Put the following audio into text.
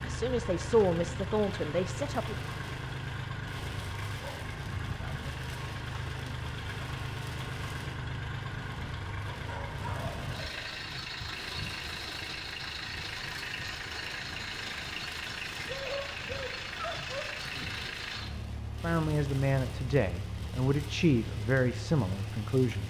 As soon as they saw Mr. Thornton, they set up... Found me as the man of today, and would achieve a very similar conclusion.